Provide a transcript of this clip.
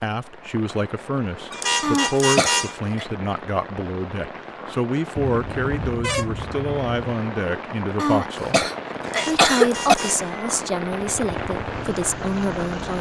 Aft, she was like a furnace, but forward, the flames had not got below deck. So we four carried those who were still alive on deck into the forecastle. A retired officer was generally selected for this honorable employment.